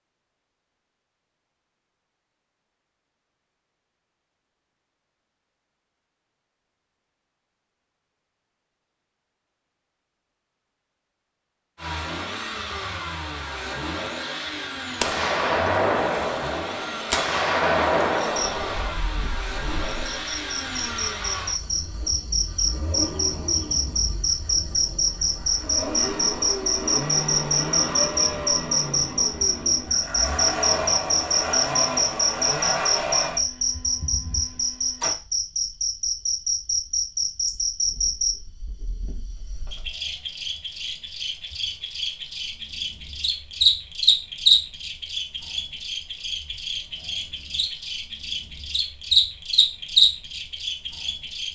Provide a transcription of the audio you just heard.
(no speech)